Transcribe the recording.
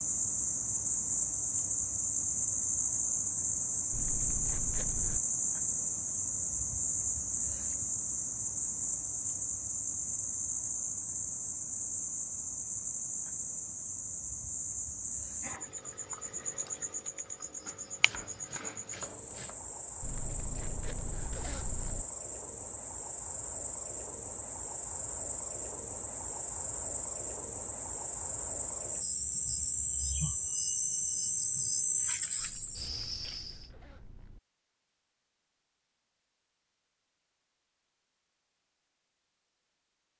(no speech)